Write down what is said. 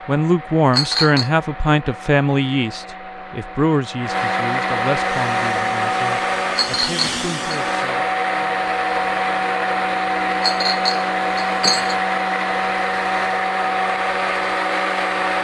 When lukewarm, stir in half a pint of family yeast. If brewer's yeast is used, a less quantity of water, a tablespoonful of salt.